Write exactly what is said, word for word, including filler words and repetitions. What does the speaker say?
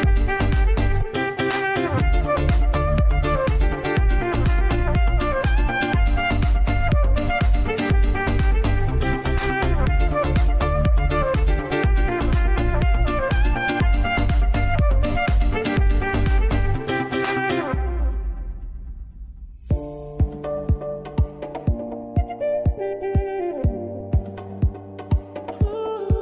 (no speech)